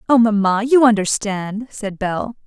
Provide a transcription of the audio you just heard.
"Oh, Mamma, you understand," said Belle.